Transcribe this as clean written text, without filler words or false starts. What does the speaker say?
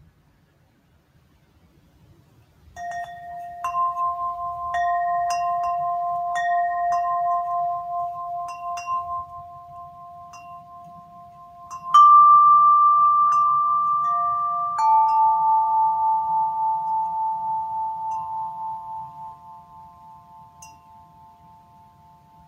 (no speech)